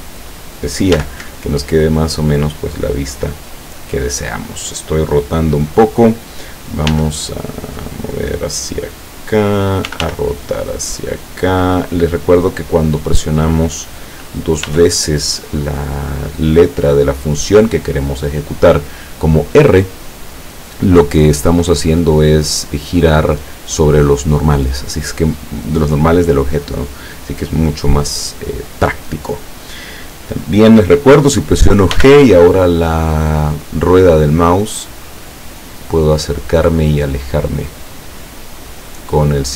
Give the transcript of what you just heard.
decía, que nos quede más o menos pues la vista que deseamos. Estoy rotando un poco, vamos a mover hacia acá, a rotar hacia acá. Les recuerdo que cuando presionamos 2 veces la letra de la función que queremos ejecutar como R, lo que estamos haciendo es girar sobre los normales, así es que de los normales del objeto, ¿no? Así que es mucho más práctico. También les recuerdo, si presiono G y ahora la rueda del mouse, puedo acercarme y alejarme con el